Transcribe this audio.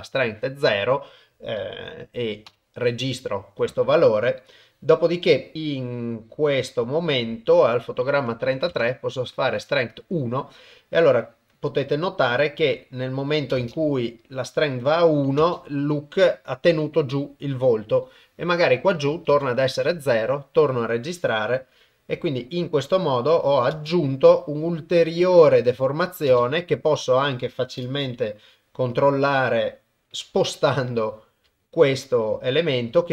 strength è 0 e registro questo valore. Dopodiché in questo momento al fotogramma 33 posso fare strength 1 e allora potete notare che nel momento in cui la strength va a 1 look ha tenuto giù il volto e magari qua giù torna ad essere 0, torno a registrare e quindi in questo modo ho aggiunto un'ulteriore deformazione che posso anche facilmente controllare spostando questo elemento che